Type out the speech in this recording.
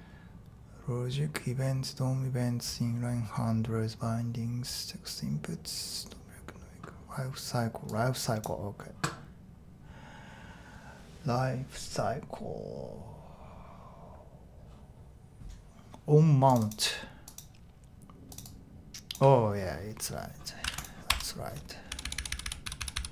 Logic, events, DOM events, inline handlers, bindings, text inputs, life cycle, okay. Life cycle. On mount. Oh yeah, it's right. That's right.